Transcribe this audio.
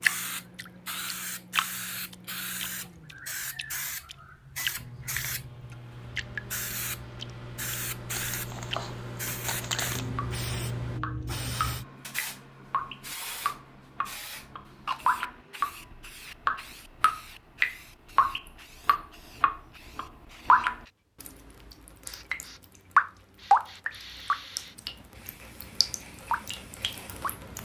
(no speech)